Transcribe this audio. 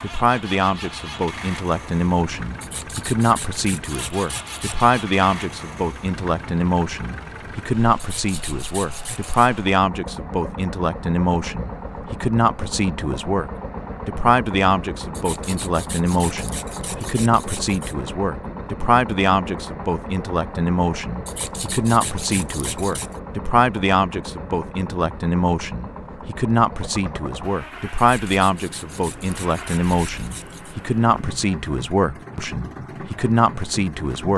Deprived of the objects of both intellect and emotion, he could not proceed to his work. Deprived of the objects of both intellect and emotion, he could not proceed to his work. Deprived of the objects of both intellect and emotion, he could not proceed to his work. Deprived of the objects of both intellect and emotion, he could not proceed to his work. Deprived of the objects of both intellect and emotion, he could not proceed to his work. Deprived of the objects of both intellect and emotion, he could not proceed to his work. Deprived of the objects of both intellect and emotion, he could not proceed to his work. He could not proceed to his work.